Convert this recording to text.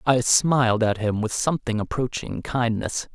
I smiled at him with something approaching kindness.